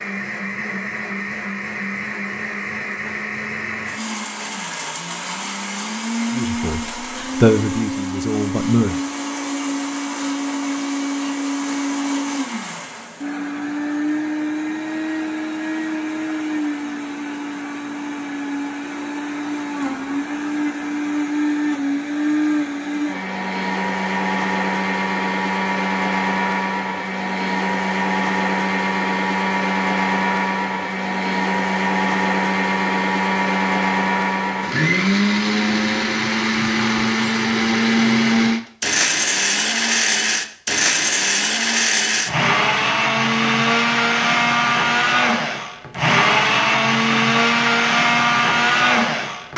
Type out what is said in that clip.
Beautiful, though the beauty was all but mirth.